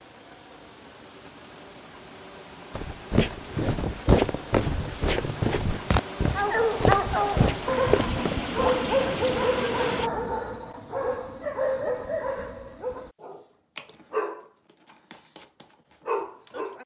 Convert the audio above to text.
Oops,